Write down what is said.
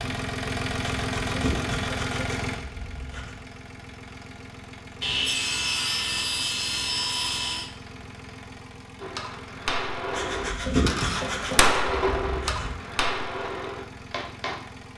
(no speech)